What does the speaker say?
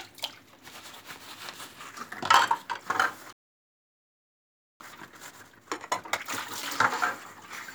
(no speech)